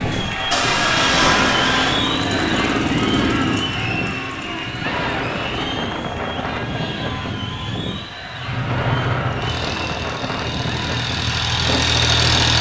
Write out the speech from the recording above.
(no speech)